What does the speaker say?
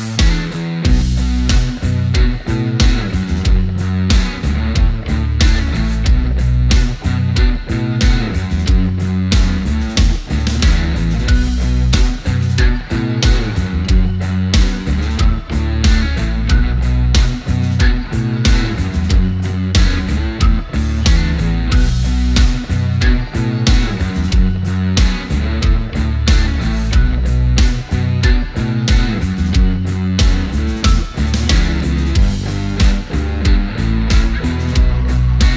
(no speech)